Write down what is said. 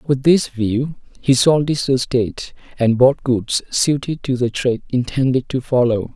With this view, he sold his estate and bought goods suited to the trade intended to follow.